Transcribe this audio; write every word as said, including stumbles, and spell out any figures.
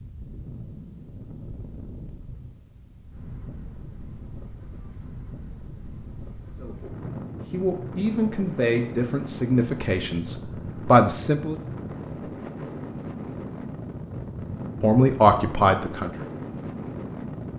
So he will even convey different significations by the simple formerly occupied the country.